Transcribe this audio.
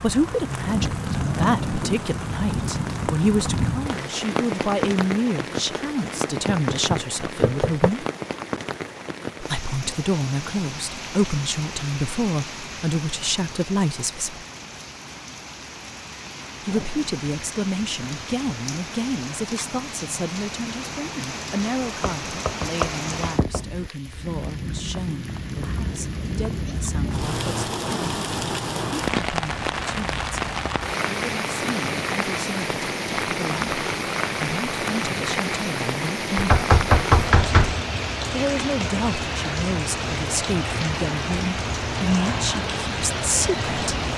But who could imagine that particular night, when he was to come, she would by a mere chance determine to shut herself in with her women? I point to the door now closed, open a short time before, under which a shaft of light is visible. He repeated the exclamation again and again, as if his thoughts had suddenly turned his brain. A narrow carpet, laid on the waxed oaken floor, was shown, perhaps, deadened the sound of our footsteps. There is no doubt that she knows how to escape from getting home, and yet she keeps the secret.